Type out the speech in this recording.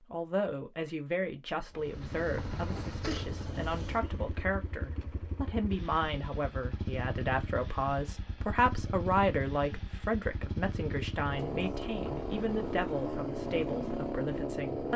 although, as you very justly observe, of a suspicious and untractable character. Let him be mine, however," he added after a pause. "Perhaps a rider like Frederick of Metzengerstein may tame even the devil from the stables of Berlifitzing."